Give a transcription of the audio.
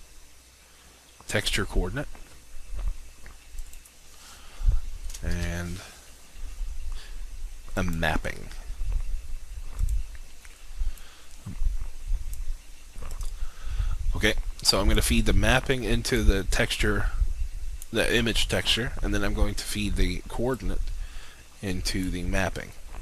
texture coordinate, and a mapping. Okay, so I'm going to feed the mapping into the texture, the image texture, and then I'm going to feed the coordinate into the mapping.